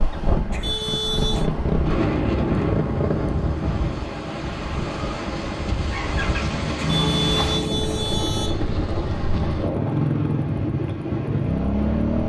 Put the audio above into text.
(no speech)